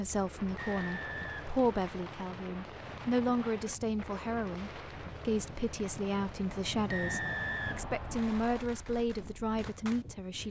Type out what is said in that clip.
herself from the corner, poor Beverly Calhoun, no longer a disdainful heroine, gazed piteously out into the shadows, expecting the murderous blade of the driver to meet her as she